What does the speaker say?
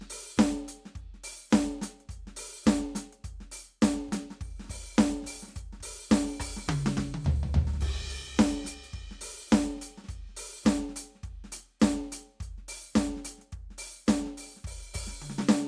(no speech)